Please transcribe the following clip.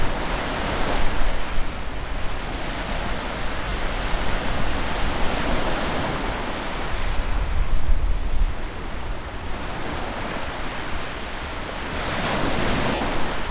(no speech)